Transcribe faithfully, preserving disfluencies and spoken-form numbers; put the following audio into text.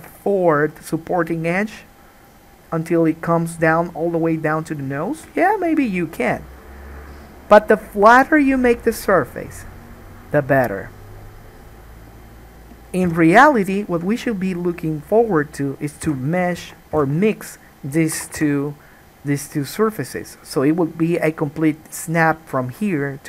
forward supporting edge until it comes down all the way down to the nose? Yeah, maybe you can. But the flatter you make the surface, the better. In reality, what we should be looking forward to is to mesh or mix these two these two surfaces. So it would be a complete snap from here